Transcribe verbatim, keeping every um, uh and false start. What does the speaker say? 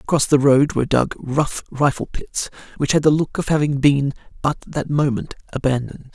Across the road were dug rough rifle pits, which had the look of having been, but that moment, abandoned.